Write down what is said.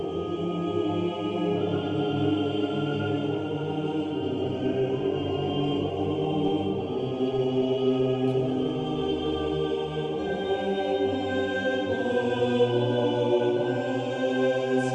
(no speech)